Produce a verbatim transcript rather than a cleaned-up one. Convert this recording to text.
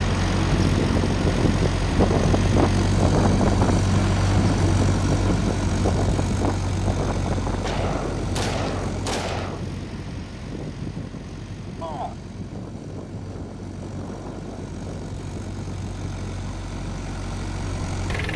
(no speech)